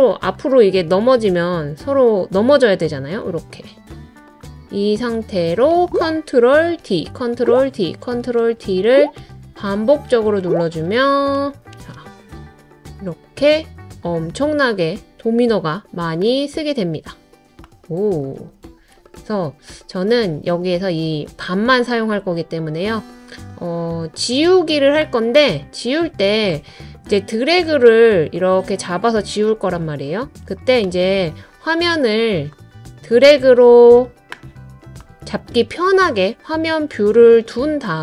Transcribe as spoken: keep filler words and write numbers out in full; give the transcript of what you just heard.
앞으로 이게 넘어지면 서로 넘어져야 되잖아요. 이렇게 이 상태로 컨트롤 D, 컨트롤 D, 컨트롤 D를 반복적으로 눌러주면 자, 이렇게 엄청나게 도미노가 많이 쓰게 됩니다. 오, 그래서 저는 여기에서 이 반만 사용할 거기 때문에요. 어, 지우기를 할 건데 지울 때 이제 드래그를 이렇게 잡아서 지울 거란 말이에요. 그때 이제 화면을 드래그로 잡기 편하게 화면 뷰를 둔 다음